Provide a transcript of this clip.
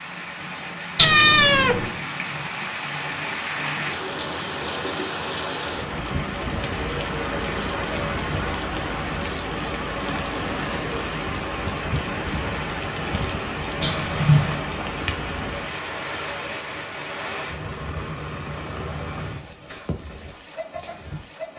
(no speech)